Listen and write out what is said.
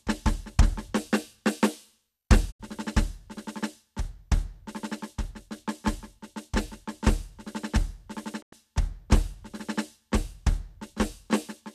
(no speech)